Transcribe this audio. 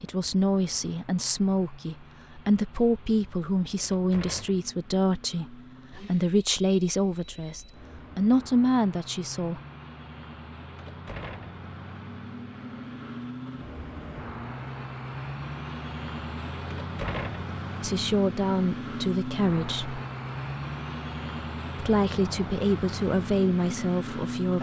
It was noisy and smoky, and the poor people whom he saw in the streets were dirty, and the rich ladies overdressed, and not a man that she saw. She shot down to the carriage, likely to be able to avail myself of your